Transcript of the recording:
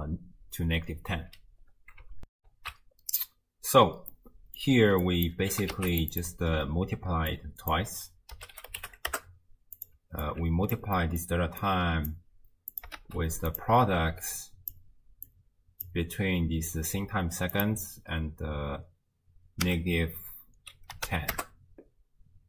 to -10. So here we basically just multiply it twice. We multiply this delta time with the products between these sync time seconds and -10.